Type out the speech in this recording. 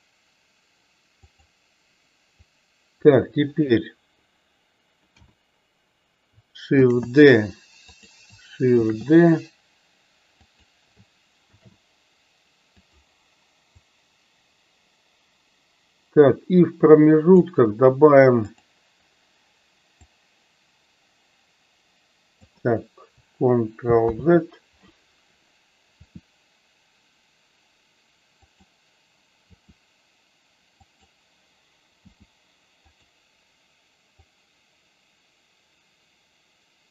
Так, теперь Shift-D, Shift-D. Так, и в промежутках добавим, так, Ctrl-Z.